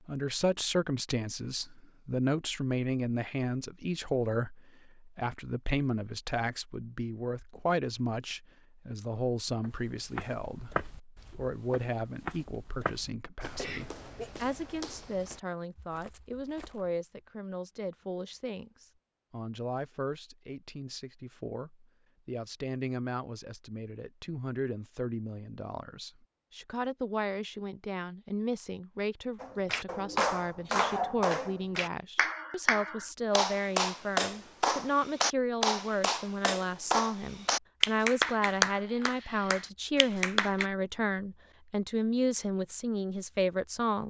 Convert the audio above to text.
Under such circumstances, the notes remaining in the hands of each holder after the payment of his tax would be worth quite as much as the whole sum previously held, or it would have an equal purchasing capacity. As against this, Tarling thought, it was notorious that criminals did foolish things. On July 1st, 1864, the outstanding amount was estimated at $230 million. She caught at the wire as she went down, and missing, raked her wrist across a barb until she tore a bleeding gash. His health was still very infirm, but not materially worse than when I last saw him, and I was glad I had it in my power to cheer him by my return, and to amuse him with singing his favourite song.